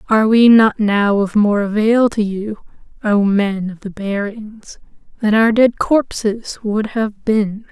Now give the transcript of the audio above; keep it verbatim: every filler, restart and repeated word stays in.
Are we not now of more avail to you, O men of the barrens, than our dead corpses would have been?